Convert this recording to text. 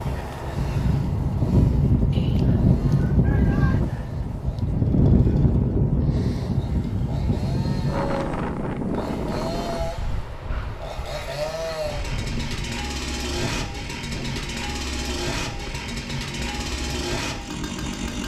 (no speech)